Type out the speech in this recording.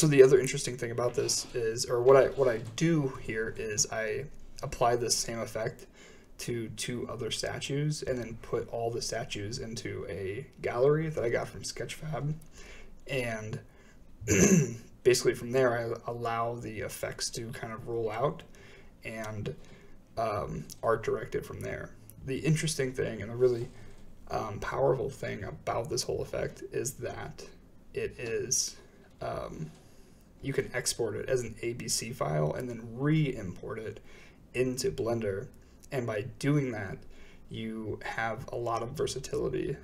So the other interesting thing about this is, or what I do here is I apply this same effect to 2 other statues and then put all the statues into a gallery that I got from Sketchfab. And basically from there I allow the effects to kind of roll out and art direct it from there. The interesting thing and the really powerful thing about this whole effect is that it is you can export it as an ABC file and then re-import it into Blender, and by doing that you have a lot of versatility